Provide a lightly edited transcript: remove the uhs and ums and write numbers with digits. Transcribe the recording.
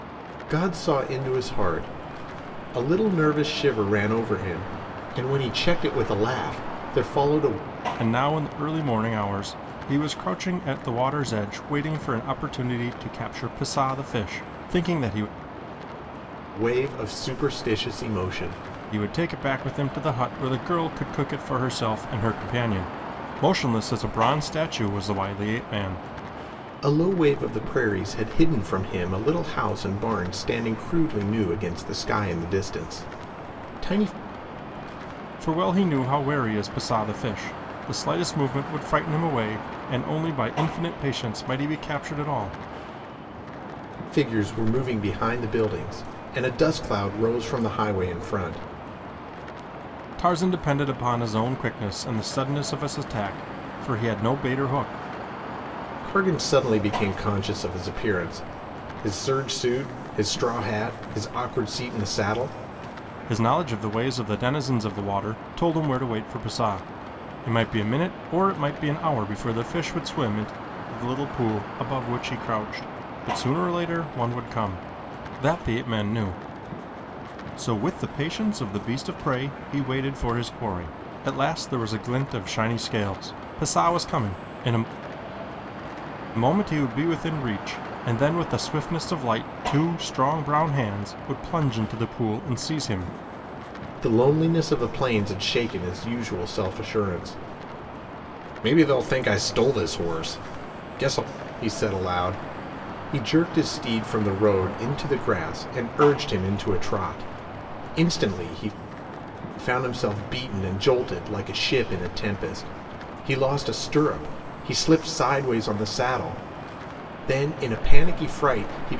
God saw into his heart. A little nervous shiver ran over him, and when he checked it with a laugh, there followed a... And now in the early morning hours, he was crouching at the water's edge, waiting for an opportunity to capture Pisa the fish, thinking that he would... Wave of superstitious emotion. He would take it back with him to the hut where the girl could cook it for herself and her companion. Motionless as a bronze statue was the wily ape-man. A low wave of the prairies had hidden from him a little house and barn standing crudely new against the sky in the distance. Tiny... For well he knew how wary is Pisa the fish. The slightest movement would frighten him away, and only by infinite patience might he be captured at all. Figures were moving behind the buildings, and a dust cloud rose from the highway in front. Tarzan depended upon his own quickness and the suddenness of his attack, for he had no bait or hook. Cargan suddenly became conscious of his appearance. His serge suit, his straw hat, his awkward seat in the saddle. His knowledge of the ways of the denizens of the water told him where to wait for Pisa. It might be a minute, or it might be an hour before the fish would swim into the little pool above which he crouched, but sooner or later one would come. That the ape-man knew. So with the patience of the beast of prey, he waited for his quarry. At last there was a glint of shiny scales. Pisa was coming. In a moment he would be within reach, and then with the swiftness of light, 2 strong brown hands would plunge into the pool and seize him. The loneliness of the plains had shaken his usual self-assurance. Maybe they'll think I stole this horse. Guess I'll... he said aloud. He jerked his steed from the road into the grass and urged him into a trot. Instantly he found himself beaten and jolted like a ship in a tempest. He lost a stirrup. He slipped sideways on the saddle. Then, in a panicky fright, he